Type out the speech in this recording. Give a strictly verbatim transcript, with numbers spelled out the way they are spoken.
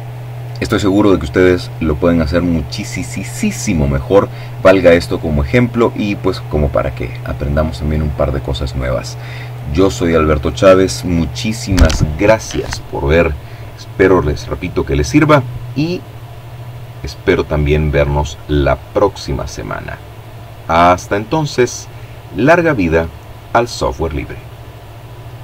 Estoy seguro de que ustedes lo pueden hacer muchísimo mejor. Valga esto como ejemplo y pues como para que aprendamos también un par de cosas nuevas. Yo soy Alberto Chávez, muchísimas gracias por ver. Espero, les repito, que les sirva y espero también vernos la próxima semana. Hasta entonces, larga vida al software libre.